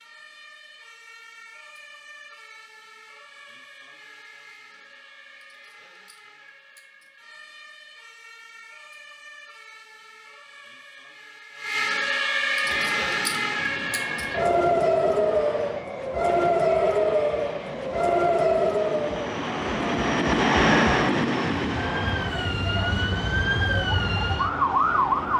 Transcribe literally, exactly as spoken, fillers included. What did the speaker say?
(no speech)